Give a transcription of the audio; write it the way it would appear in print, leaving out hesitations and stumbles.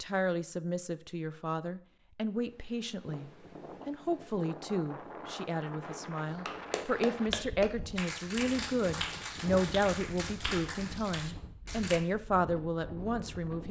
entirely submissive to your father, and wait patiently, and hopefully too," she added with a smile, "for if Mr. Egerton is really good, no doubt it will be proved in time, and then your father will at once remove